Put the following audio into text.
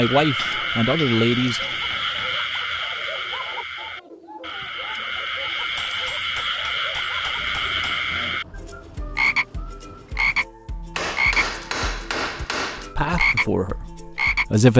my wife and other ladies. Path before her, as if